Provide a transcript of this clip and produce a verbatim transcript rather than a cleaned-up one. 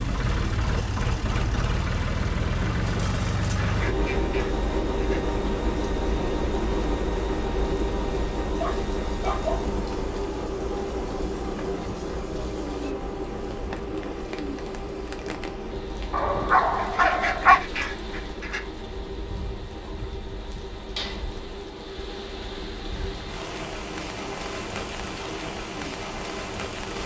(no speech)